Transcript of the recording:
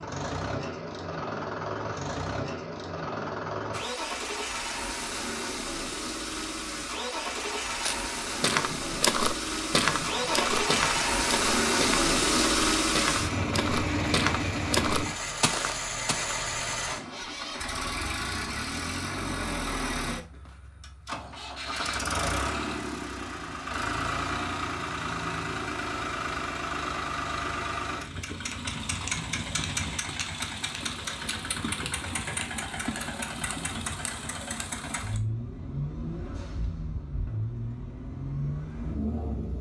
(no speech)